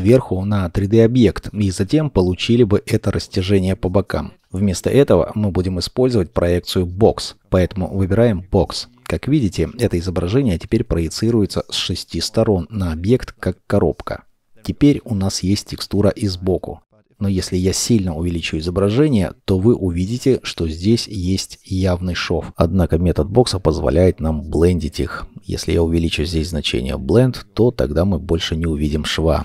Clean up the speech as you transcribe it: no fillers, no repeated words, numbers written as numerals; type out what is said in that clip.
сверху на 3D-объект и затем получили бы это растяжение по бокам. Вместо этого мы будем использовать проекцию Box, поэтому выбираем Box. Как видите, это изображение теперь проецируется с 6 сторон на объект как коробка. Теперь у нас есть текстура и сбоку. Но если я сильно увеличу изображение, то вы увидите, что здесь есть явный шов. Однако метод бокса позволяет нам блендить их. Если я увеличу здесь значение Blend, то тогда мы больше не увидим шва.